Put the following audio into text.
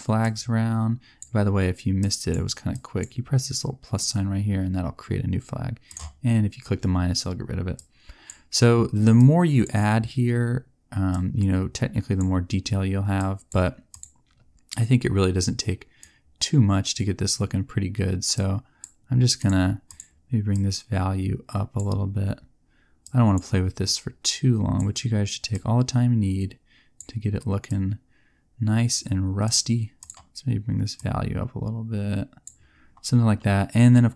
flags around. By the way, if you missed it, it was kind of quick. You press this little plus sign right here and that'll create a new flag. And if you click the minus, it'll get rid of it. So the more you add here, you know, technically the more detail you'll have, but I think it really doesn't take too much to get this looking pretty good. So I'm just gonna maybe bring this value up a little bit. I don't want to play with this for too long, but you guys should take all the time you need to get it looking nice and rusty. So maybe bring this value up a little bit, something like that. And then of